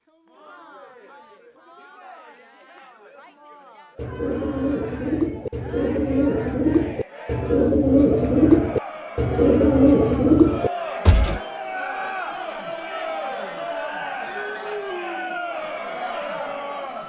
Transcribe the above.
(no speech)